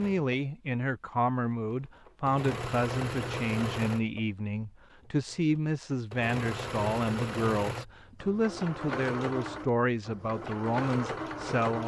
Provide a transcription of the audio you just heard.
Neelie, in her calmer mood, found it pleasant to change in the evening, to see Mrs. van der Staal and the girls, to listen to their little stories about the Romans' cell